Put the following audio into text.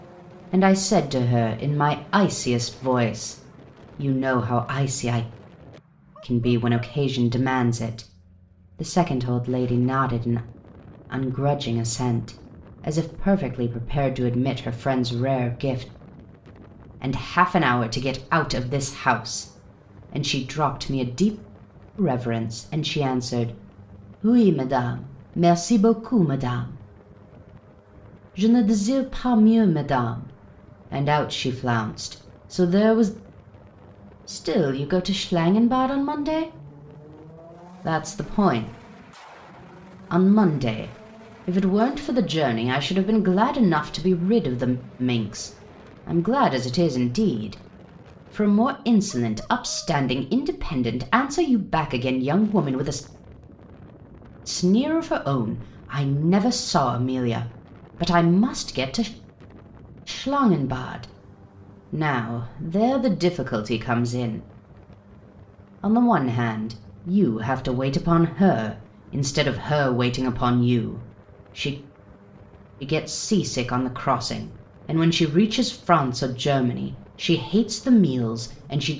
And I said to her in my iciest voice (you know how icy I can be when occasion demands it). The second old lady nodded an ungrudging assent, as if perfectly prepared to admit her friend's rare gift. "And half an hour to get out of this house!" And she dropped me a deep reverence, and she answered, "Oui, madame. Merci beaucoup, madame. Je ne désire pas mieux, madame." And out she flounced. So there was... Still, you go to Schlangenbad on Monday? That's the point. On Monday. If it weren't for the journey, I should have been glad enough to be rid of the minx. I'm glad as it is, indeed. For a more insolent, upstanding, independent, answer you back again young woman with a sneer of her own, I never saw, Amelia. But I must get to Schlangenbad. Now, there the difficulty comes in. On the one hand, you have to wait upon her, instead of her waiting upon you. She gets seasick on the crossing, and when she reaches France or Germany, she hates the meals, and she